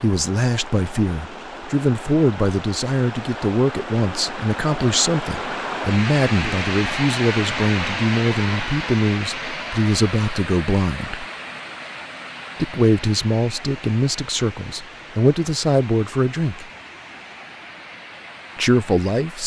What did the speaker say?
He was lashed by fear, driven forward by the desire to get to work at once and accomplish something, and maddened by the refusal of his brain to do more than repeat the news that he was about to go blind. Dick waved his maul stick in mystic circles and went to the sideboard for a drink. Cheerful life